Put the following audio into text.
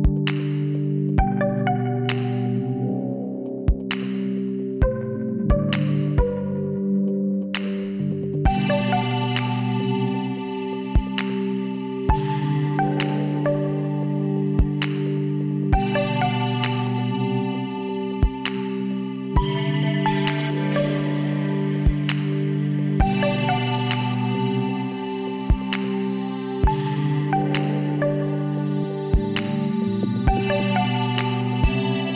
(no speech)